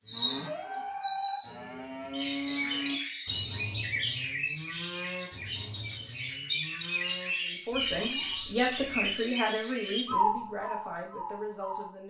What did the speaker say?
Forcing, yet the country had every reason to be gratified with the result of the